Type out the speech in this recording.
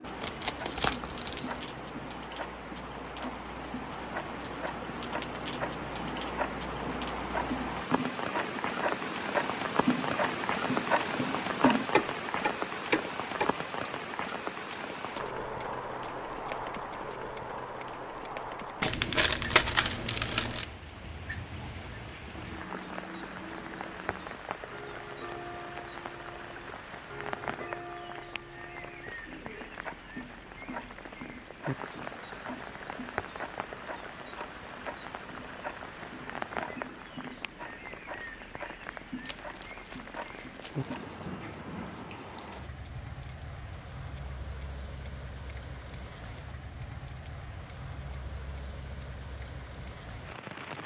(no speech)